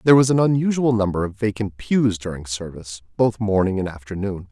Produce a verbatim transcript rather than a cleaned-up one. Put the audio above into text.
There was an unusual number of vacant pews during service, both morning and afternoon.